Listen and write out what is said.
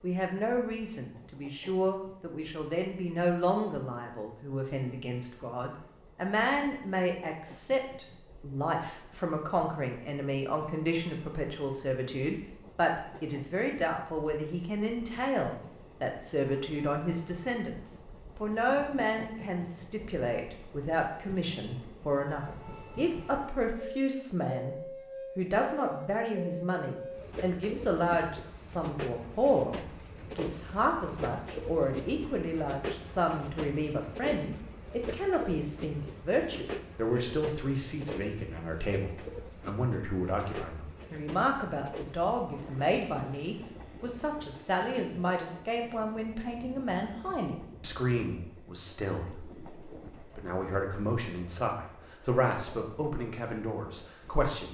we have no reason to be sure that we shall then be no longer liable to offend against God. A man may accept life from a conquering enemy on condition of perpetual servitude, but it is very doubtful whether he can entail that servitude on his descendants. For no man can stipulate without commission for another. If a profuse man, who does not value his money and gives a large sum to a poor, gives half as much or an equally large sum to relieve a friend, it cannot be esteemed as virtue. There were still 3 seats vacant at our table. I wondered who would occupy them. The remark about the dog, if made by me, was such a sally as might escape one when painting a man highly. The scream was stilled, but now we heard a commotion inside, the rasp of opening cabin doors, questions